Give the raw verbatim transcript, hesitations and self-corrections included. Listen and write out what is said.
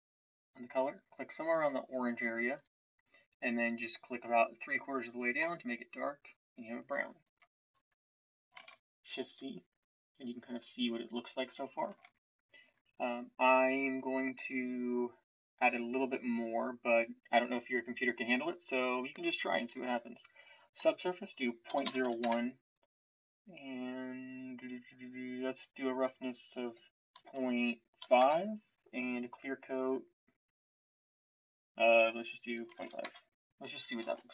on the color, click somewhere around the orange area, and then just click about three quarters of the way down to make it dark, and you have it brown. Shift C, and you can kind of see what it looks like so far. Um, I'm going to add a little bit more, but I don't know if your computer can handle it, so you can just try and see what happens. Subsurface, do zero point zero one, and let's do a roughness of zero point five, and a clear coat, uh, let's just do zero point five. Let's just see what that looks like.